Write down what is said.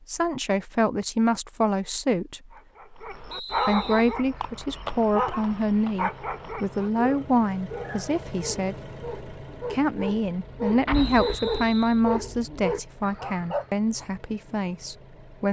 Sancho felt that he must follow suit, and gravely put his paw upon her knee with a low whine, as if he said, "Count me in, and let me help to pay my master's debt if I can." Ben's happy face, when